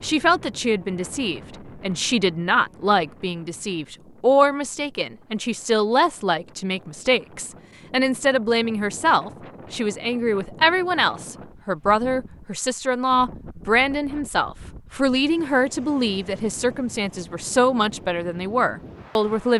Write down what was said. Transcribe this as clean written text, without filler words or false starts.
She felt that she had been deceived, and she did not like being deceived or mistaken, and she still less liked to make mistakes. And instead of blaming herself, she was angry with everyone else, her brother, her sister-in-law, Brandon himself, for leading her to believe that his circumstances were so much better than they were. With living